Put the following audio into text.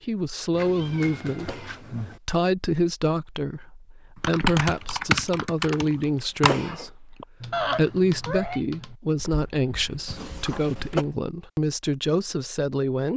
He was slow of movement, tied to his doctor, and perhaps to some other leading strings. At least Becky was not anxious to go to England. Mr. Joseph Sedley went.